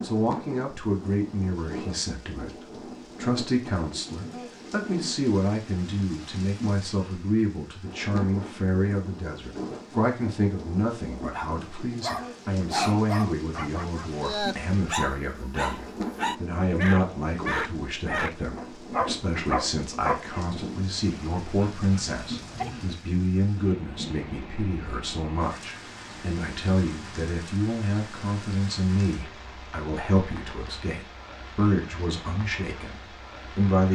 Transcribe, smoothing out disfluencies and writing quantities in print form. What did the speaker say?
So walking up to a great mirror, he said to it, "Trusty counselor, let me see what I can do to make myself agreeable to the charming fairy of the desert, for I can think of nothing but how to please her. I am so angry with the yellow dwarf and the fairy of the desert that I am not likely to wish to help them, especially since I constantly see your poor princess, whose beauty and goodness make me pity her so much. And I tell you that if you will have confidence in me, I will help you to escape." Urge was unshaken, and by the